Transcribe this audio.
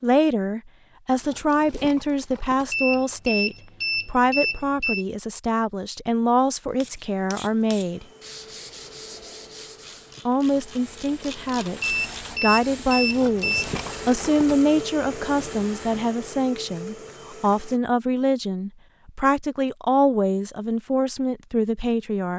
Later, as the tribe enters the pastoral state, private property is established and laws for its care are made. Almost instinctive habits, guided by rules, assume the nature of customs that have a sanction, often of religion, practically always of enforcement through the patriarch.